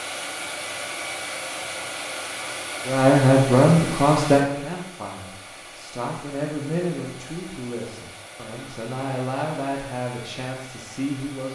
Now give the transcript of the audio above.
where I have run across that campfire, stopping every minute with truth to listen, friends, and I allowed I'd have a chance to see who was